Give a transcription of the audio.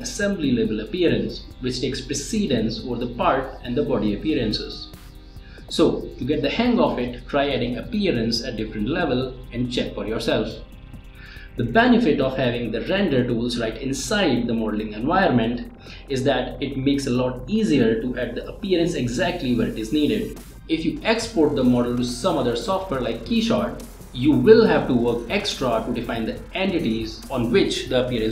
assembly level appearance which takes precedence over the part and the body appearances. So to get the hang of it, try adding appearance at different level and check for yourself. The benefit of having the render tools right inside the modeling environment is that it makes a lot easier to add the appearance exactly where it is needed. If you export the model to some other software like KeyShot, you will have to work extra to define the entities on which the appearance